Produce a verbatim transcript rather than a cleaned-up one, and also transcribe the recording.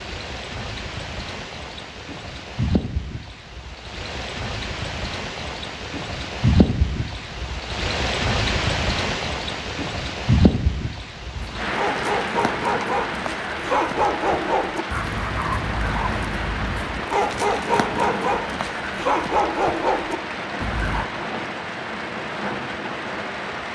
(no speech)